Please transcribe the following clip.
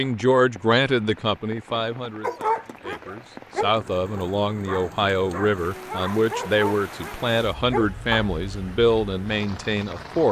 King George granted the company 500,000 acres south of and along the Ohio River, on which they were to plant 100 families and build and maintain a fort.